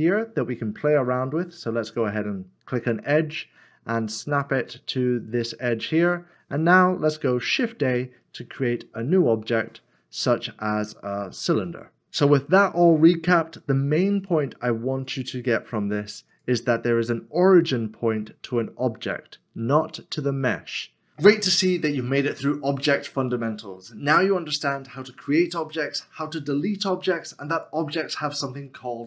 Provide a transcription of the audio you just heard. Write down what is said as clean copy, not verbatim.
here that we can play around with. So let's go ahead and click an edge and snap it to this edge here. And now let's go Shift A to create a new object such as a cylinder. So with that all recapped, the main point I want you to get from this is that there is an origin point to an object, not to the mesh. Great to see that you've made it through object fundamentals. Now you understand how to create objects, how to delete objects, and that objects have something called